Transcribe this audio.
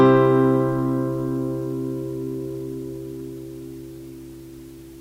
(no speech)